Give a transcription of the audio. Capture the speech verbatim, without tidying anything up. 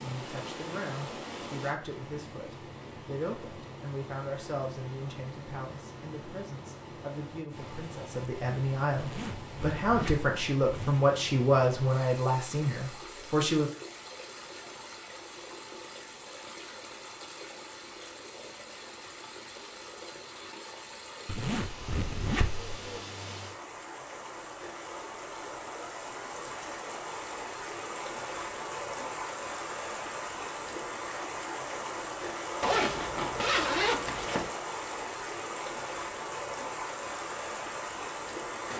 When he touched the ground, he rapped it with his foot. It opened, and we found ourselves in the enchanted palace, in the presence of the beautiful princess of the Ebony Isle. But how different she looked from what she was when I had last seen her, for she was